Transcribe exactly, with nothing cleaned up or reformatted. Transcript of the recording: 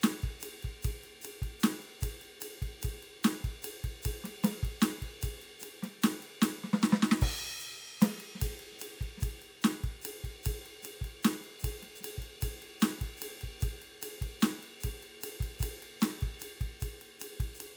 (no speech)